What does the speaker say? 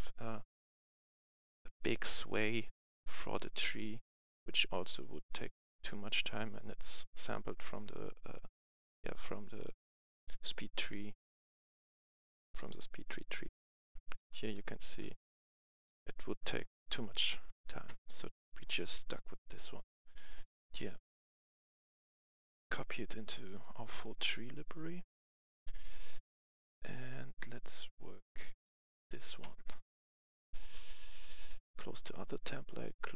a big sway for the tree, which also would take too much time, and it's sampled from the speed tree, tree. Here you can see it would take too much time, so we just stuck with this one. Yeah, copy it into our full tree library, and let's work this one. Close to other template.